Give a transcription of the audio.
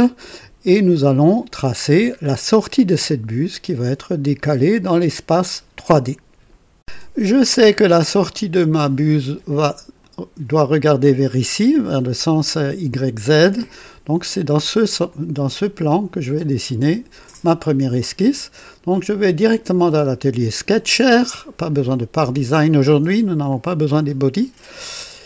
Et nous allons tracer la sortie de cette buse qui va être décalée dans l'espace 3D. Je sais que la sortie de ma buse doit regarder vers ici, vers le sens YZ. Donc c'est dans ce plan que je vais dessiner ma première esquisse. Donc je vais directement dans l'atelier Sketcher, pas besoin de Part Design aujourd'hui, nous n'avons pas besoin des bodies.